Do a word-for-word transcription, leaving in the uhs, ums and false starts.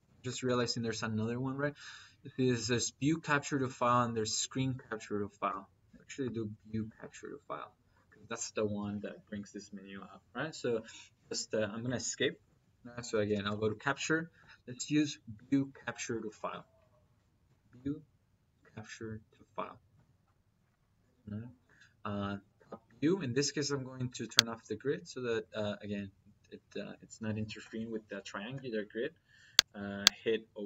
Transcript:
just realizing there's another one, right? This is view capture to file and there's screen capture to file. Actually do view capture to file, because that's the one that brings this menu up, right? So just uh, I'm gonna escape. Uh, so again, I'll go to capture. Let's use view capture to file. View capture to file. Right. Uh, top view. In this case, I'm going to turn off the grid so that uh, again it uh, it's not interfering with the triangular grid. Uh, hit